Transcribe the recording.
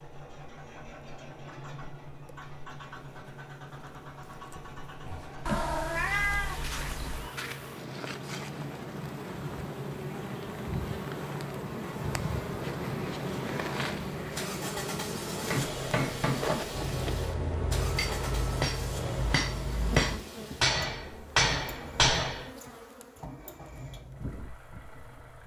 (no speech)